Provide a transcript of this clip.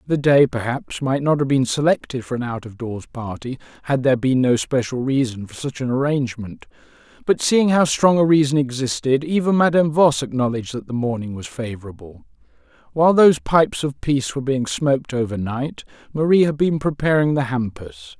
The day, perhaps, might not have been selected for an out-of-doors party had there been no special reason for such an arrangement. But seeing how strong a reason existed, even Madame Voss acknowledged that the morning was favourable. While those pipes of peace were being smoked overnight, Marie had been preparing the hampers.